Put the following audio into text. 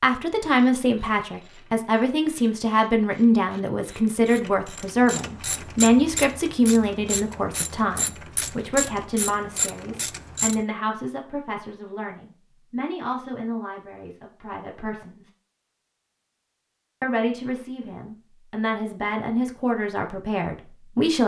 After the time of St. Patrick, as everything seems to have been written down that was considered worth preserving, manuscripts accumulated in the course of time, which were kept in monasteries and in the houses of professors of learning, many also in the libraries of private persons. We are ready to receive him, and that his bed and his quarters are prepared. We shall